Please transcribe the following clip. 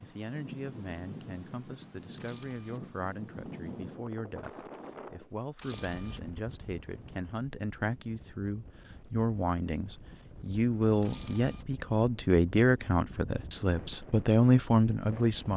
If the energy of man can compass the discovery of your fraud and treachery before your death, if wealth, revenge, and just hatred can hunt and track you through your windings, you will yet be called to a dear account for this. Lips, but they only formed an ugly smile.